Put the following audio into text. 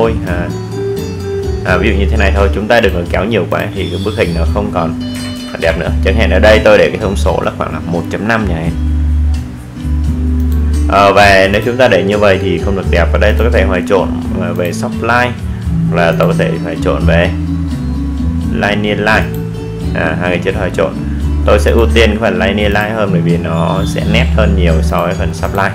ví dụ như thế này thôi, chúng ta đừng có kéo nhiều quá thì cái bức hình nó không còn đẹp nữa. Chẳng hạn ở đây tôi để cái thông số là khoảng là 1.5 chẳng hạn. Và nếu chúng ta để như vậy thì không được đẹp. Ở đây tôi có thể hoài trộn về Shopline, là tôi có thể hoài trộn về Linear Line, hai cái chất hoài trộn. Tôi sẽ ưu tiên cái phần Linear Line hơn, bởi vì nó sẽ nét hơn nhiều so với phần Shopline.